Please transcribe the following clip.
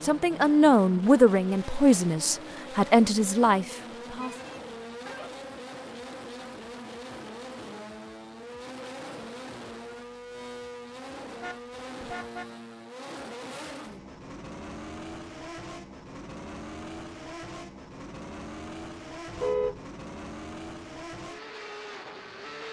Something unknown, withering and poisonous had entered his life.